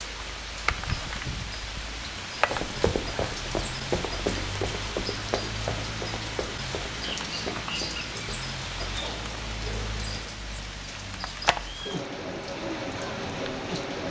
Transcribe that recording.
(no speech)